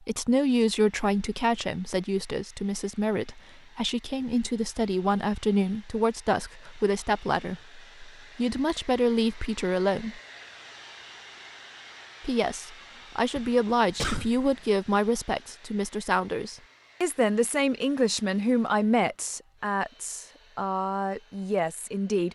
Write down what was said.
"It's no use your trying to catch him," said Eustace to Mrs. Merritt, as she came into the study one afternoon towards dusk with a step-ladder. "You'd much better leave Peter alone. P.S. I should be obliged if you would give my respects to Mr. Saunders." "Is then the same Englishman whom I met at... yes, indeed.